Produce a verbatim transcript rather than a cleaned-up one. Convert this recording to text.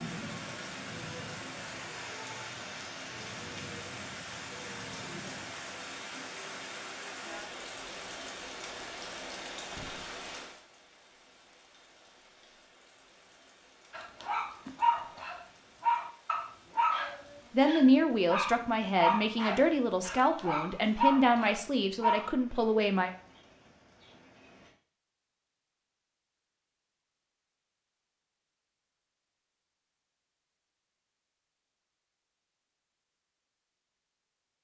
Then the near wheel struck my head, making a dirty little scalp wound, and pinned down my sleeve so that I couldn't pull away my...